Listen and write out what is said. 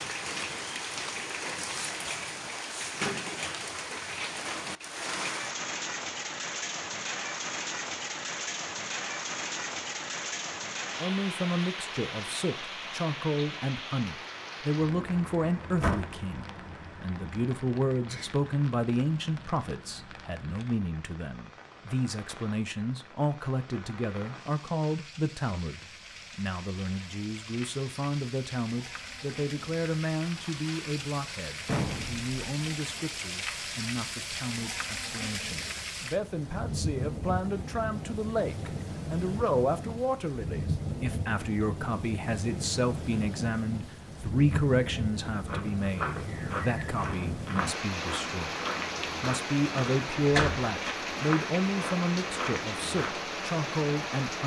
Only from a mixture of soot, charcoal, and honey, they were looking for an earthly king, and the beautiful words spoken by the ancient prophets had no meaning to them. These explanations, all collected together, are called the Talmud. Now the learned Jews grew so fond of their Talmud that they declared a man to be a blockhead, who knew only the scriptures and not the Talmud explanation. Beth and Patsy have planned a tramp to the lake and a row after water lilies. If after your copy has itself been examined, 3 corrections have to be made. That copy must be destroyed. Must be of a pure black, made only from a mixture of soot, charcoal, and